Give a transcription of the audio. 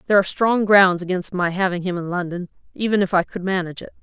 There are strong grounds against my having him in London, even if I could manage it.